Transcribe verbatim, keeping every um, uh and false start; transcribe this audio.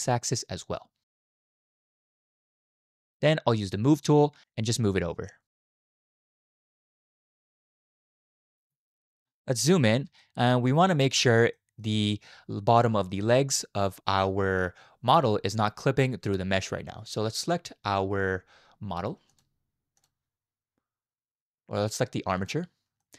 x-axis as well. Then I'll use the move tool and just move it over. Let's zoom in, and we want to make sure the bottom of the legs of our model is not clipping through the mesh right now. So let's select our model, or let's select the armature.